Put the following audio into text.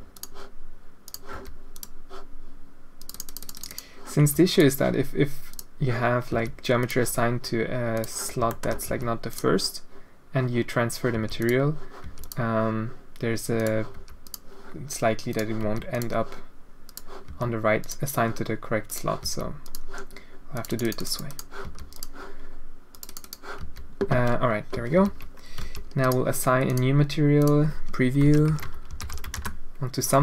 Since the issue is that if you have like geometry assigned to a slot that's like not the first, and you transfer the material, it's likely that it won't end up on the right, assigned to the correct slot, so I'll have to do it this way. Alright, there we go. Now we'll assign a new material, preview, onto something.